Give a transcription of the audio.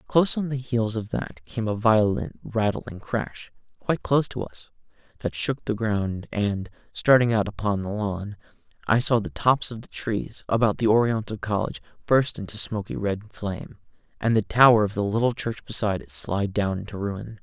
Close on the heels of that came a violent rattling crash, quite close to us, that shook the ground, and, starting out upon the lawn, I saw the tops of the trees about the Oriental College burst into smoky red flame, and the tower of the little church beside it slide down into ruin.